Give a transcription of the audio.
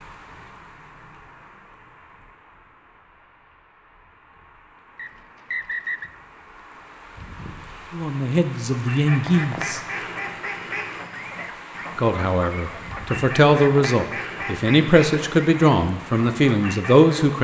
On the heads of the Yankees. Difficult, however, to foretell the result, if any presage could be drawn from the feelings of those who